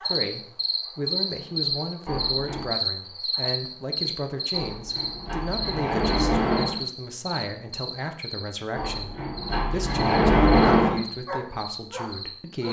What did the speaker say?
3. We learn that he was one of the Lord's brethren, and, like his brother James, did not believe that Jesus Christ was the Messiah until after the resurrection. This James might be confused with the Apostle Jude, who gave